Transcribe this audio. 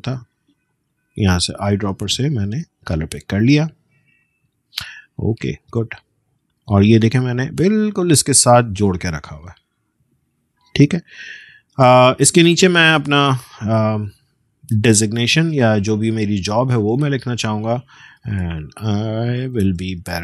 था। यहाँ से आई ड्रॉपर से मैंने कलर पिक कर लिया। Okay good. और ये देखें मैंने बिल्कुल इसके साथ जोड़ के रखा हुआ है, ठीक है। इसके नीचे मैं अपना डेजिग्नेशन या जो भी मेरी जॉब है वो मैं लिखना चाहूँगा, एंड आई विल बी